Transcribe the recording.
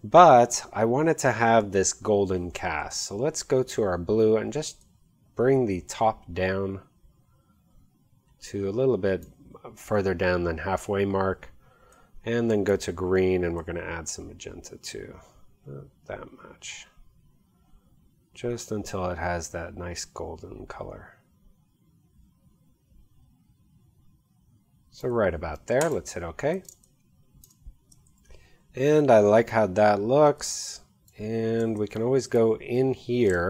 but I wanted to have this golden cast. So let's go to our blue and just bring the top down to a little bit further down than halfway mark, and then go to green, and we're going to add some magenta too. Not that much. Just until it has that nice golden color. So right about there, let's hit OK. And I like how that looks, and we can always go in here